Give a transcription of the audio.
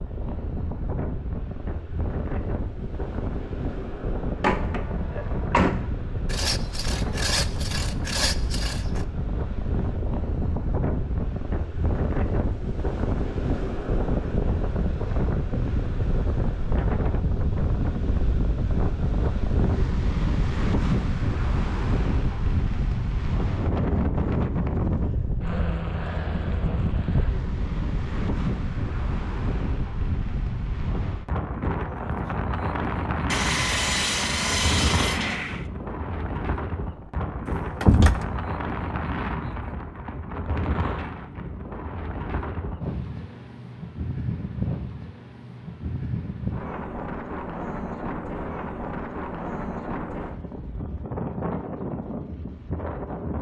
(no speech)